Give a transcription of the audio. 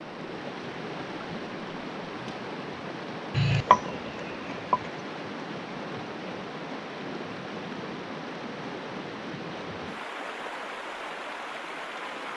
(no speech)